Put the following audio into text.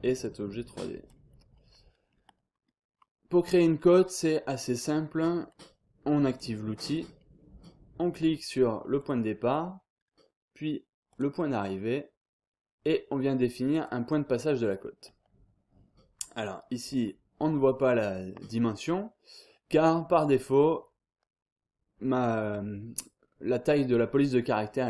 et cet objet 3D. Pour créer une côte, c'est assez simple. On active l'outil, on clique sur le point de départ, puis le point d'arrivée, et on vient définir un point de passage de la côte. Alors ici, on ne voit pas la dimension, car par défaut, la taille de la police de caractère